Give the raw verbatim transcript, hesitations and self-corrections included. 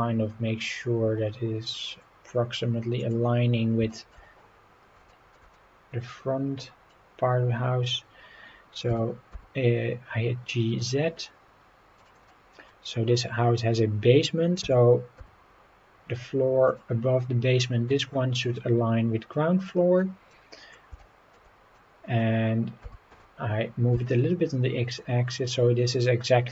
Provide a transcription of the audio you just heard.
kind of make sure that it is approximately aligning with the front part of the house. So uh, I hit G Z. So this house has a basement, so the floor above the basement, this one should align with ground floor. And I move it a little bit on the x-axis, so this is exactly